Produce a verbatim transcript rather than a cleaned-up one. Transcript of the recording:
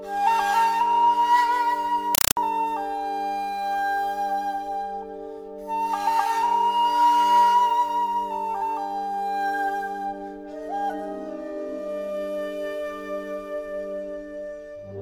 (no speech)